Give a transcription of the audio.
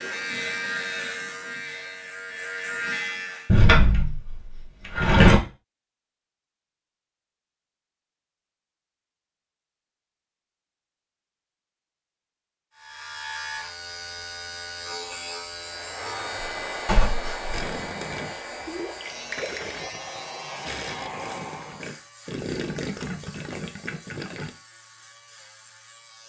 (no speech)